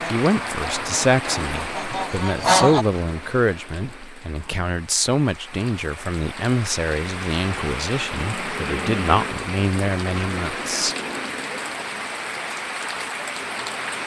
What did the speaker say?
He went first to Saxony, but met so little encouragement and encountered so much danger from the emissaries of the Inquisition that he did not remain there many months.